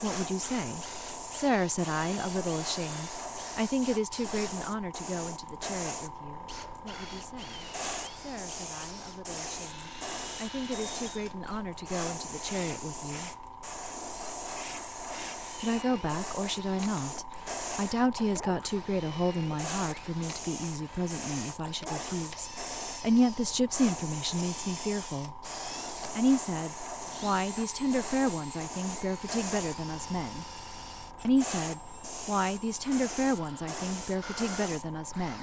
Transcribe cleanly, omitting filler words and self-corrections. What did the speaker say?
What would you say?" "Sir," said I, a little ashamed, "I think it is too great an honour to go into the chariot with you." "What would you say?" "Sir," said I, a little ashamed, "I think it is too great an honour to go into the chariot with you." Should I go back, or should I not? I doubt he has got too great a hold on my heart for me to be easy presently, if I should refuse. And yet this gipsy information makes me fearful. And he said, "Why, these tender fair ones, I think, bear fatigue better than us men."